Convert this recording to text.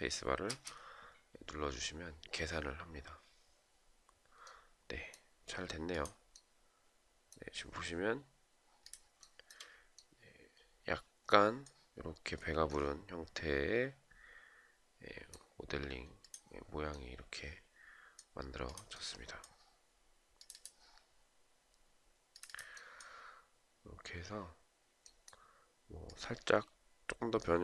스페이스바를 눌러주시면 계산을 합니다. 네, 잘 됐네요. 네, 지금 보시면 약간 이렇게 배가 부른 형태의 모델링 모양이 이렇게 만들어졌습니다. 이렇게 해서 살짝 조금 더